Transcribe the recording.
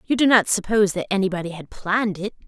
You do not suppose that anybody had planned it?